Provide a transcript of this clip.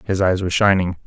His eyes were shining.